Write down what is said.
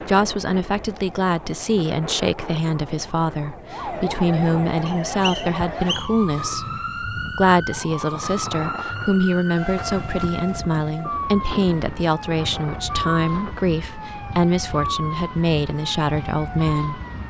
Jos was unaffectedly glad to see and shake the hand of his father, between whom and himself there had been a coolness; glad to see his little sister, whom he remembered so pretty and smiling, and pained at the alteration which time, grief, and misfortune had made in the shattered old man.